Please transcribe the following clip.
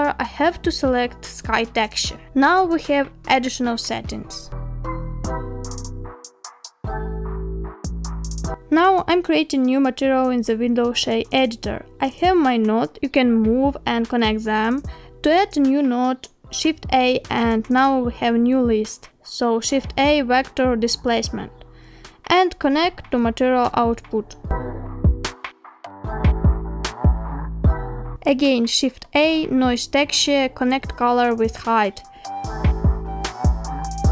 I have to select sky texture. Now we have additional settings. Now I'm creating new material in the window shade editor. I have my node, you can move and connect them. To add a new node, Shift A, and now we have a new list. So Shift A, vector displacement, and connect to material output. Again Shift A, noise texture, connect color with height.